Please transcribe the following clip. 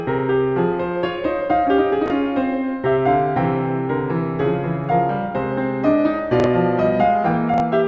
(no speech)